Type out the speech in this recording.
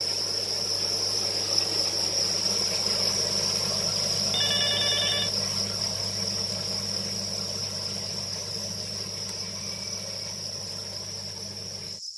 (no speech)